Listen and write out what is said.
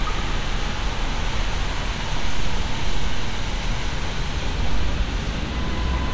(no speech)